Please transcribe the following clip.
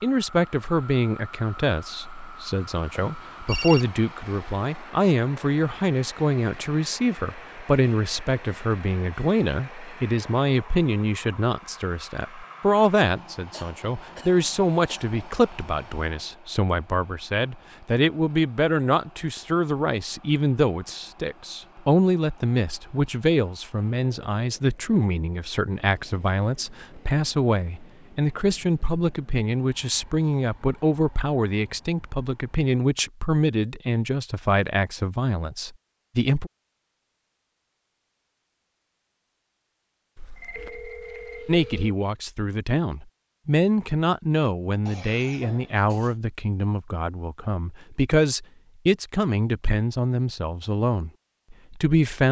"In respect of her being a countess," said Sancho, before the duke could reply, "I am for your highness going out to receive her; but in respect of her being a duenna, it is my opinion you should not stir a step." "For all that," said Sancho, "there is so much to be clipped about duennas, so my barber said, that it will be better not to stir the rice even though it sticks. Only let the mist which veils from men's eyes the true meaning of certain acts of violence pass away, and the Christian public opinion which is springing up would overpower the extinct public opinion which permitted and justified acts of violence. The naked he walks through the town. Men cannot know when the day and the hour of the kingdom of God will come, because its coming depends on themselves alone. To be found